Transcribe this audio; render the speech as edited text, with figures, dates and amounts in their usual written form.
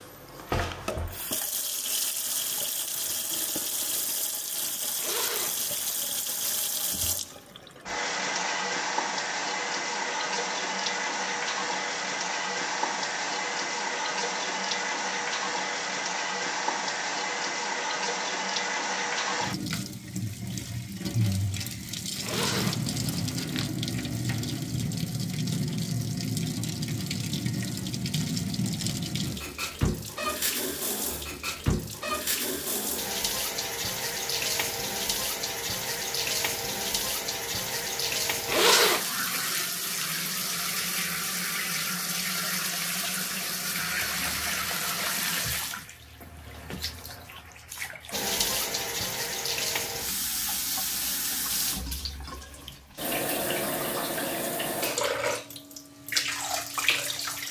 (no speech)